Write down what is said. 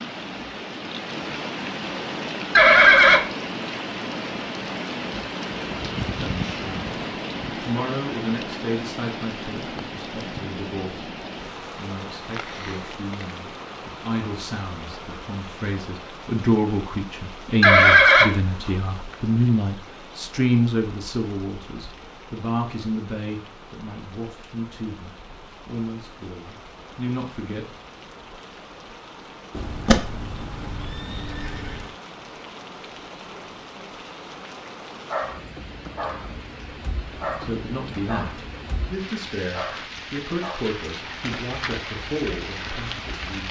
Tomorrow or the next day, the site might take with respect to the divorce, and I expect to be a few idle sounds, the common phrases, adorable creature, angel, divinity are. The moonlight streams over the silver waters, the bark is in the bay that might waft me to them, almost all. Do not forget. So it could not be that. With despair, he approached Porthos, who laughed at the whole of the